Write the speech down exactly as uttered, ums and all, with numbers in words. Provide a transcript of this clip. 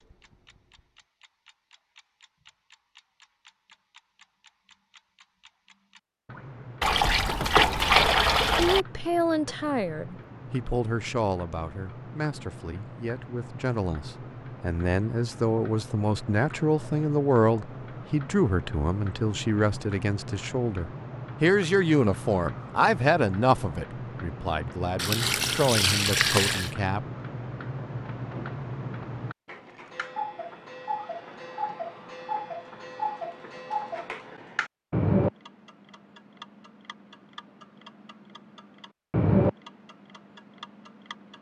You look pale and tired. He pulled her shawl about her, masterfully, yet with gentleness. And then, as though it was the most natural thing in the world, he drew her to him until she rested against his shoulder. "Here's your uniform. I've had enough of it," replied Gladwin, throwing him the coat and cap.